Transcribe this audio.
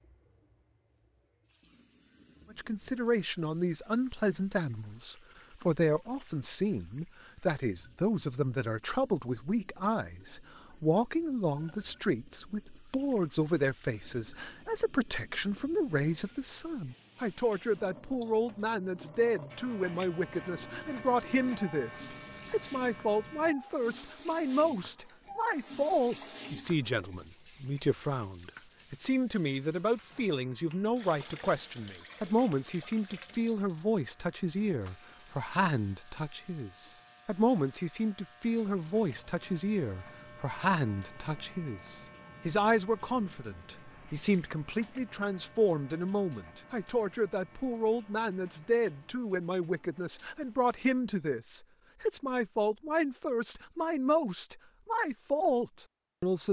Much consideration on these unpleasant animals, for they are often seen, that is, those of them that are troubled with weak eyes, walking along the streets with boards over their faces as a protection from the rays of the sun. I tortured that poor old man that's dead, too, in my wickedness, and brought him to this. It's my fault, mine first, mine most, my fault. You see, gentlemen, Mitya frowned. It seemed to me that about feelings you've no right to question me. At moments he seemed to feel her voice touch his ear, her hand touch his. At moments he seemed to feel her voice touch his ear, her hand touch his. His eyes were confident. He seemed completely transformed in a moment. I tortured that poor old man that's dead, too, in my wickedness, and brought him to this. It's my fault, mine first, mine most, my fault.